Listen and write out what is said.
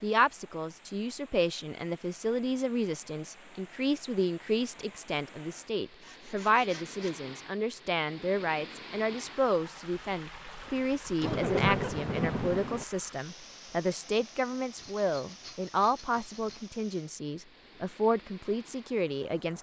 The obstacles to usurpation and the facilities of resistance increase with the increased extent of the state, provided the citizens understand their rights and are disposed to defend. We received as an axiom in our political system that the state governments will, in all possible contingencies, afford complete security against